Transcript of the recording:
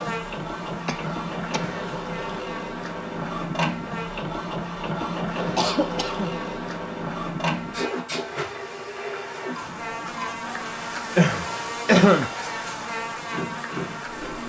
(no speech)